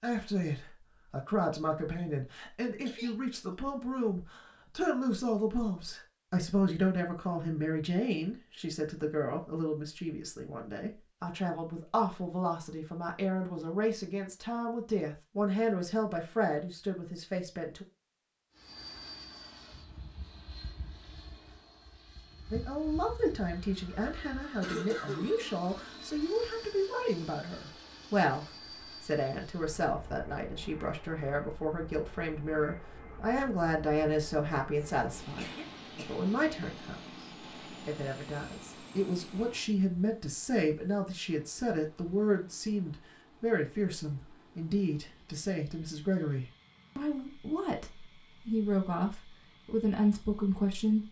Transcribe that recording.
"After it!" I cried to my companion. "And if you reach the pump room, turn loose all the pumps." "I suppose you don't ever call him Mary Jane," she said to the girl, a little mischievously, one day. I traveled with awful velocity, for my errand was a race against time with death. One hand was held by Fred, who stood with his face bent toward a lovely time teaching Aunt Hannah how to knit a new shawl so you won't have to be worrying about her. "Well," said Anne to herself that night as she brushed her hair before her gilt-framed mirror, "I am glad Diana is so happy and satisfied. But when my turn comes, if it ever does." It was what she had meant to say, but now that she had said it, the word seemed very fearsome indeed to say to Mrs. Greggory. "My what?" he broke off, with an unspoken question.